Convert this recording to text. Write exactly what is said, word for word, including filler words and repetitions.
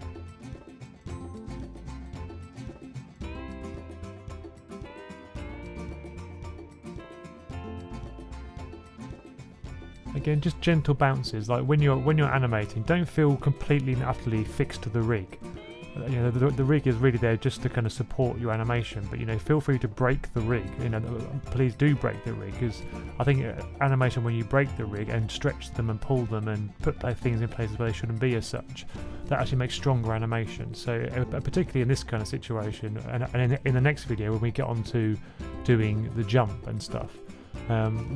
Again, just gentle bounces. Like when you're when you're animating, don't feel completely and utterly fixed to the rig. You know, the, the rig is really there just to kind of support your animation, but you know, feel free to break the rig. You know, please do break the rig, because I think animation, when you break the rig and stretch them and pull them and put those things in places where they shouldn't be as such, that actually makes stronger animation. So uh, particularly in this kind of situation, and, and in, in the next video when we get on to doing the jump and stuff, um,